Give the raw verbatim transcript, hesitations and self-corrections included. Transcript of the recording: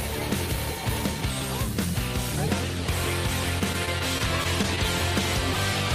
(no speech)